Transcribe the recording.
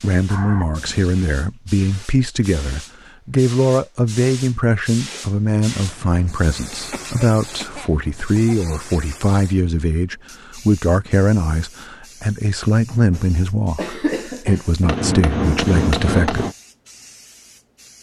random remarks here and there, being pieced together, gave Laura a vague impression of a man of fine presence, about 43 or 45 years of age, with dark hair and eyes, and a slight limp in his walk. It was not stated which leg was defective.